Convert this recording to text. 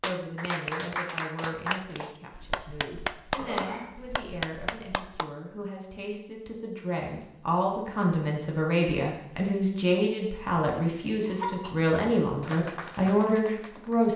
over the menu as if I were in a pretty captious mood, and then, with the air of an epicure who has tasted to the dregs all the condiments of Arabia, and whose jaded palate refuses to thrill any longer, I ordered roast